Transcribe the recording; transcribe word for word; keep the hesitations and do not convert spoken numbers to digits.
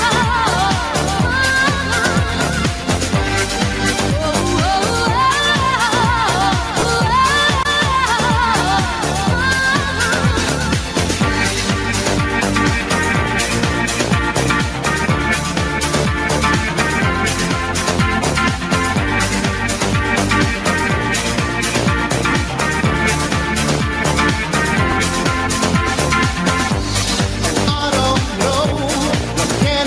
(no speech)